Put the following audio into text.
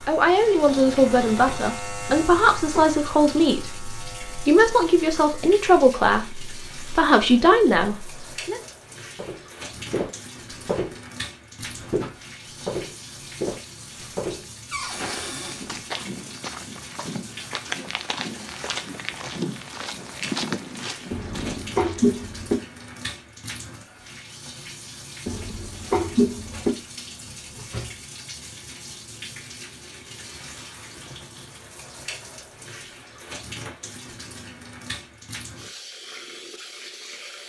Oh, I only want a little bread and butter, and perhaps a slice of cold meat. You must not give yourself any trouble, Claire. Perhaps you dine now.